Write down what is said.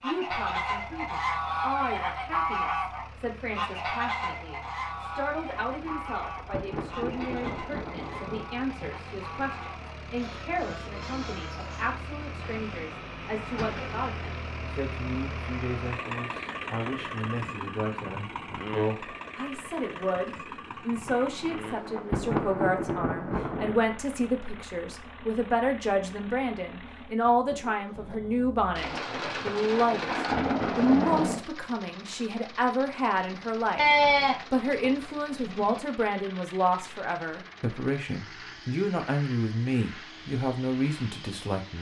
You promised him freedom. Aye, that happiness, said Francis passionately, startled out of himself by the extraordinary pertinence of the answers to his questions, and careless in a company of absolute strangers as to what they thought of him. Said to me 2 days afterwards, I wish my nephew would write down. No. I said it would. And so she accepted Mr. Hogarth's arm and went to see the pictures with a better judge than Brandon, in all the triumph of her new bonnet, the lightest, the most becoming she had ever had in her life. But her influence with Walter Brandon was lost forever. Separation. You are not angry with me. You have no reason to dislike me.